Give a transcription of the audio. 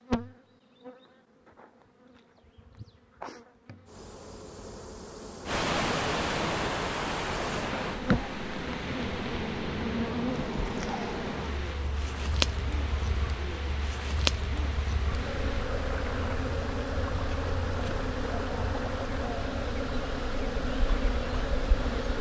(no speech)